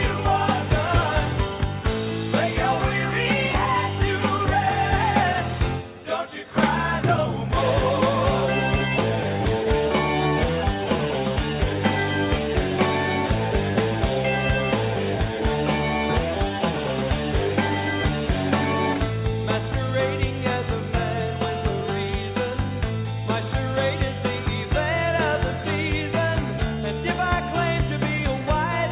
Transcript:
(no speech)